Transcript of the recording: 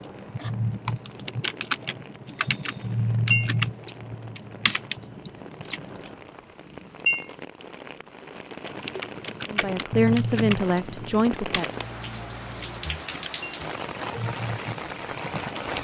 By a clearness of intellect joined with that